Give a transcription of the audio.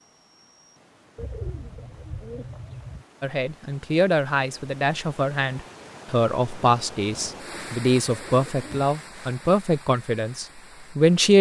Her head and cleared her eyes with a dash of her hand. Her of past days, the days of perfect love and perfect confidence, when she